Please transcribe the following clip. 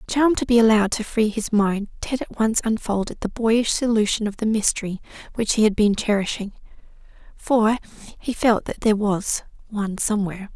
Charmed to be allowed to free his mind, Ted at once unfolded the boyish solution of the mystery which he had been cherishing, for he felt that there was one somewhere.